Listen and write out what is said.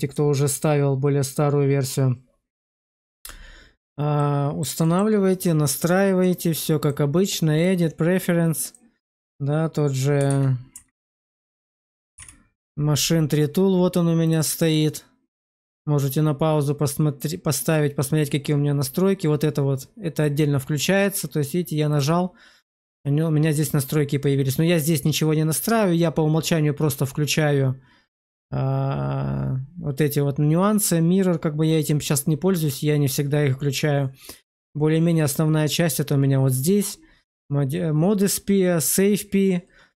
те, кто уже ставил более старую версию. Устанавливайте, настраивайте все как обычно. Edit, Preference, да, тот же Machine 3 Tool, вот он у меня стоит. Можете на паузу посмотреть, какие у меня настройки. Вот, это отдельно включается. То есть, видите, я нажал, у меня здесь настройки появились. Но я здесь ничего не настраиваю, я по умолчанию просто включаю вот эти вот нюансы. Mirror, как бы я этим сейчас не пользуюсь, я не всегда их включаю. Более-менее основная часть это у меня вот здесь. Modes P, Save P.